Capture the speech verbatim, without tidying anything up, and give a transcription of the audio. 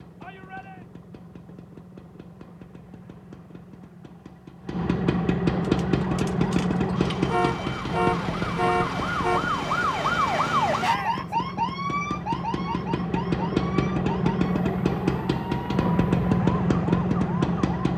Are you ready?